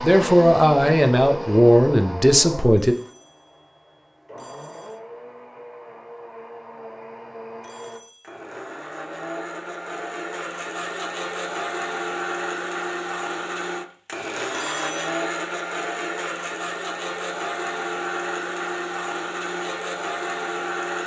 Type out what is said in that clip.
Therefore I am outworn and disappointed.